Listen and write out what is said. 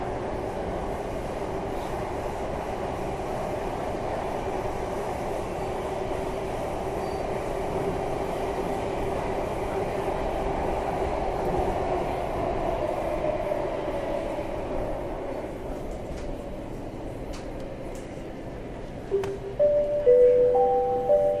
(no speech)